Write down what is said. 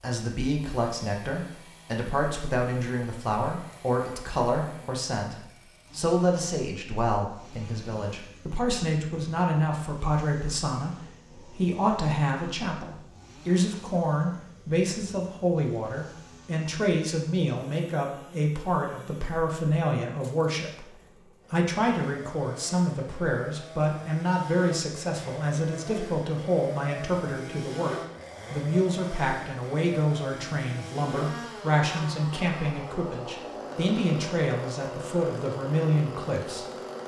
As the bee collects nectar and departs without injuring the flower, or its color or scent, so let a sage dwell in his village. The parsonage was not enough for Padre Pisana. He ought to have a chapel. Ears of corn, vases of holy water, and trays of meal make up a part of the paraphernalia of worship. I try to record some of the prayers, but am not very successful, as it is difficult to hold my interpreter to the word. The mules are packed and away goes our train of lumber, rations, and camping equipage. The Indian Trail is at the foot of the Vermilion Cliffs.